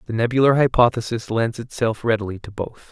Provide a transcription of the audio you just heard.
The nebular hypothesis lends itself readily to both.